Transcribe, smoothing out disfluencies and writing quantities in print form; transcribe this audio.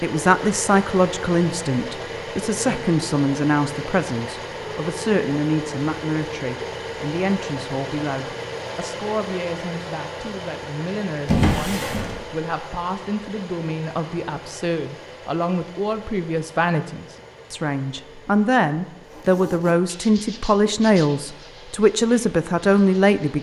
It was at this psychological instant that a second summons announced the presence of a certain Anita McMurtry in the entrance hall below. A score of years hence that two wealthy millionaires in London will have passed into the domain of the absurd, along with all previous vanities. Strange. And then there were the rose-tinted polished nails, to which Elizabeth had only lately begun